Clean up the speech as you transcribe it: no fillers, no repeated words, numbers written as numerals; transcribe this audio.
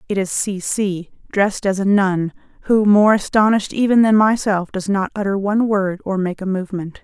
It is C.C., dressed as a nun, who, more astonished even than myself, does not utter one word or make a movement.